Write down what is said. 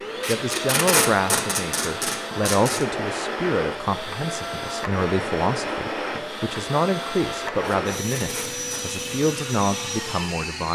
Yet this general grasp of nature led also to a spirit of comprehensiveness in early philosophy, which has not increased but rather diminished, as the fields of knowledge have become more divided.